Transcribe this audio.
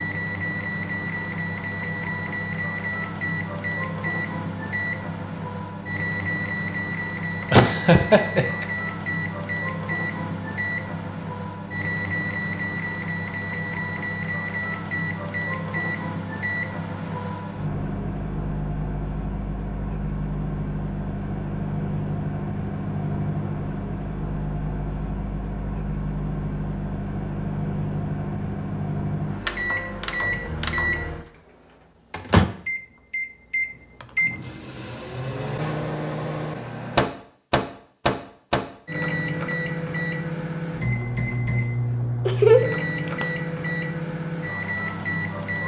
(no speech)